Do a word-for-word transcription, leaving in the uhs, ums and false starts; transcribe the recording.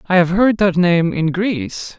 I have heard that name in Greece.